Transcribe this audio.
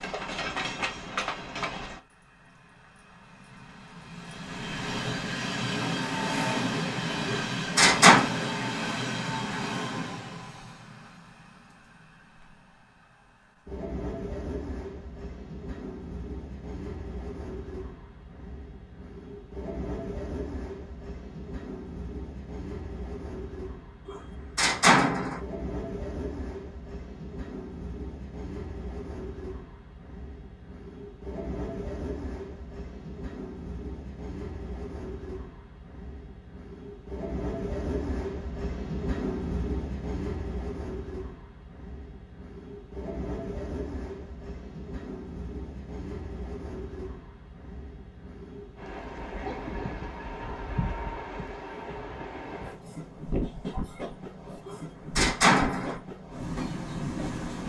(no speech)